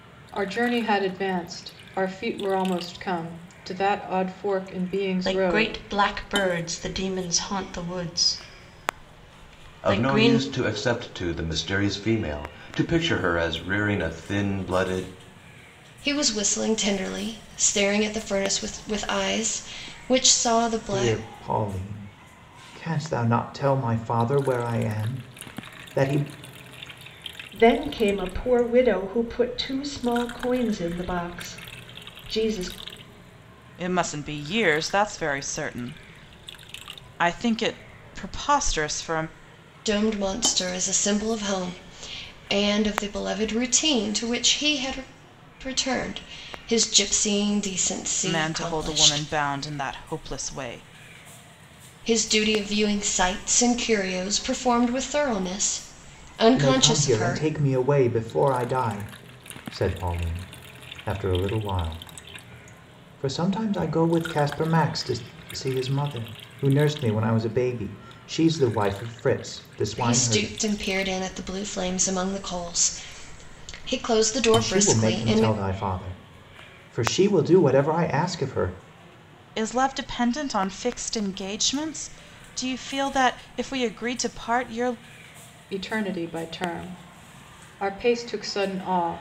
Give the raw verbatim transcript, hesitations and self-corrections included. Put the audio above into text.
Our journey had advanced. Our feet were almost come to that odd fork in being's road. Like great black birds, the demons haunt the woods. Of like no green... use to accept to the mysterious female, to picture her as rearing a thin-blooded... He was whistling tenderly, staring at the furnace with, with eyes which saw the black... Dear Pauline, canst thou not tell my father where I am? That he... Then came a poor widow who put two small coins in the box. Jesus... It mustn't be years, that's very certain. I think it preposterous for a... domed monster as a symbol of home, and of the beloved routine to which he had returned, his gypsying decency man to hold a woman bound in that hopeless way. His duty of viewing sights and curios performed with thoroughness. Unconscious of her. And take me away before I die, said Pauline, after a little while. For sometimes I go with Caspar Max to see his mother, who nursed me when I was a baby. She's the wife of Fritz, the swineherd. He stooped and peered in at the blue flames among the coals. He closed the door and briskly. She will make him and tell thy father, for she will do whatever I ask of her. Is love dependent on fixed engagements? Do you feel that if we agreed to part, your... Eternity by term. Our pace took sudden awe,